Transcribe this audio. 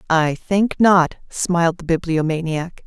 "I think not," smiled the bibliomaniac.